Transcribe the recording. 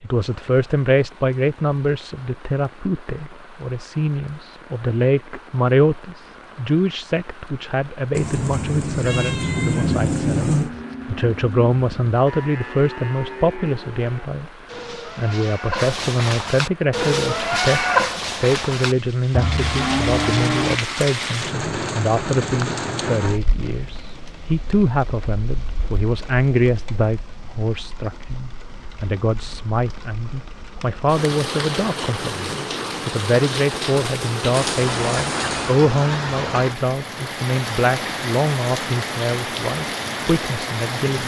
It was at first embraced by great numbers of the Therapeutae, or Essenians, of the Lake Mareotis, Jewish sect which had abated much of its reverence for the Mosaic ceremonies. The Church of Rome was undoubtedly the first and most populous of the empire, and we are possessed of an authentic record which attests the state of religion in that city about the middle of the 3rd century, and after the peace, 38 years. He too hath offended, for he was angry as the thy horse struck him, and the gods smite anger. My father was of a dark complexion, with a very great forehead and dark hazel eyes, o'erhung by eyebrows which remained black long after his hair was white. Quickness and agility